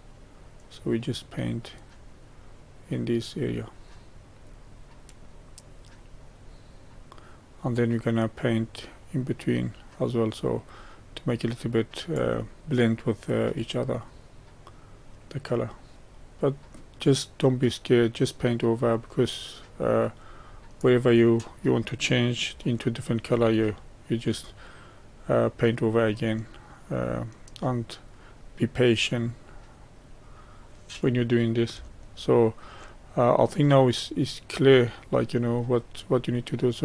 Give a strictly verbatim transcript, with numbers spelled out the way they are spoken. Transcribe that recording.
So we just paint in this area, and then we're gonna paint in between as well, so to make it a little bit uh, blend with uh, each other, the color. But just don't be scared, just paint over, because uh, wherever you you want to change into a different color, you you just uh, paint over again, uh, and be patient when you're doing this. So uh, I think now it's, it's clear, like, you know, what what you need to do. So